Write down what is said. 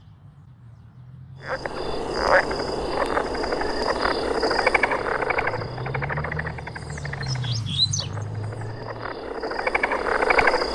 (no speech)